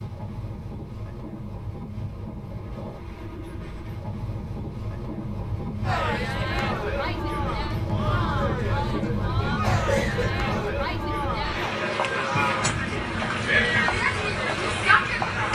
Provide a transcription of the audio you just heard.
(no speech)